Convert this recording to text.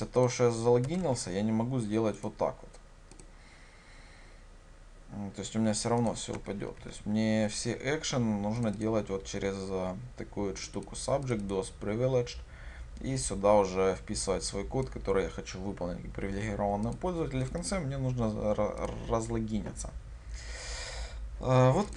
Из-за того, что я залогинился, я не могу сделать вот так вот. То есть у меня все равно все упадет. То есть мне все экшен нужно делать вот через такую вот штуку subject DOS privileged. И сюда уже вписывать свой код, который я хочу выполнить как привилегированного пользователя. И в конце мне нужно разлогиниться. Вот